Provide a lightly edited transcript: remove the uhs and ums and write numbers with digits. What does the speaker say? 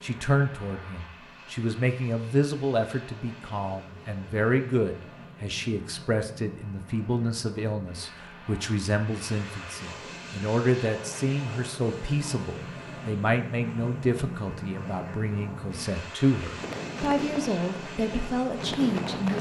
She turned toward him. She was making a visible effort to be calm and very good, as she expressed it in the feebleness of illness, which resembles infancy, in order that, seeing her so peaceable, they might make no difficulty about bringing Cosette to her. 5 years old, there befell a change in her